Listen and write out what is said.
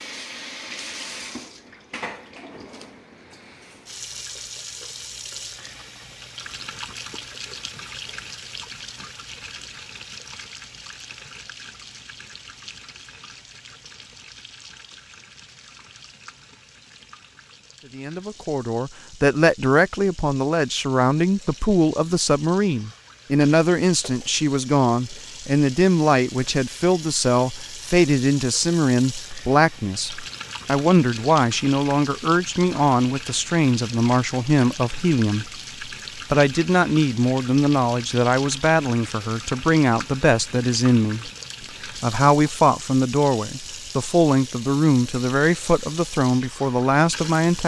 The end of a corridor that let directly upon the ledge surrounding the pool of the submarine. In another instant she was gone, and the dim light which had filled the cell faded into Cimmerian blackness. I wondered why she no longer urged me on with the strains of the martial hymn of Helium. But I did not need more than the knowledge that I was battling for her to bring out the best that is in me. Of how we fought from the doorway, the full length of the room to the very foot of the throne before the last of my